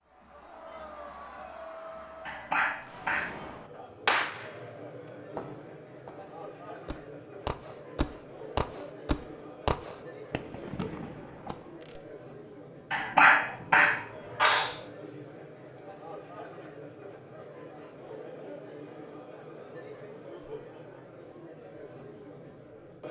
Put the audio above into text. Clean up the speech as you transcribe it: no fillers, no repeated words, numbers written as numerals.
(no speech)